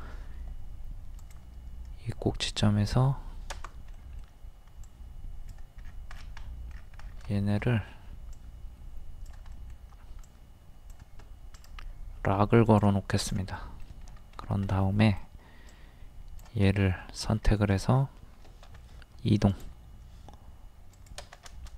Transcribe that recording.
이 꼭지점에서 얘네를 락을 걸어 놓겠습니다. 그런 다음에 얘를 선택을 해서 이동,